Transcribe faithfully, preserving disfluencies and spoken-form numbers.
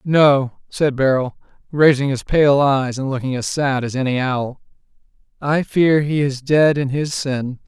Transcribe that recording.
"No," said Beryl, raising his pale eyes and looking as sad as any owl. "I fear he is dead in his sin."